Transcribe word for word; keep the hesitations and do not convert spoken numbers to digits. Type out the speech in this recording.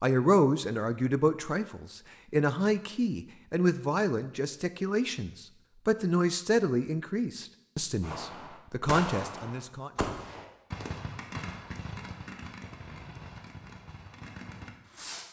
I arose and argued about trifles, in a high key and with violent gesticulations. But the noise steadily increased. Destinies. The contest on this continent.